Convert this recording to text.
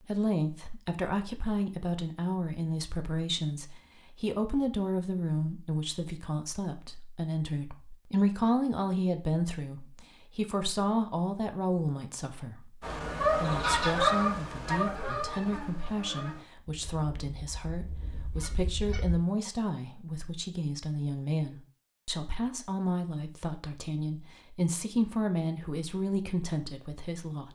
At length, after occupying about an hour in these preparations, he opened the door of the room in which the Vicomte slept, and entered. In recalling all he had been through, he foresaw all that Raoul might suffer, an expression of the deep and tender compassion which throbbed in his heart was pictured in the moist eye with which he gazed on the young man. "I shall pass all my life," thought D'Artagnan, "in seeking for a man who is really contented with his lot."